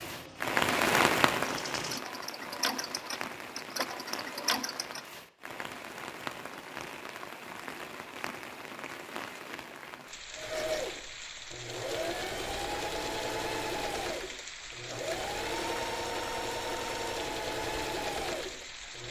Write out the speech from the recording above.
(no speech)